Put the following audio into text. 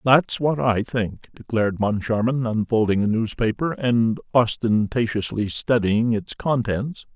"That's what I think," declared Moncharmin, unfolding the newspaper and ostentatiously studying its contents.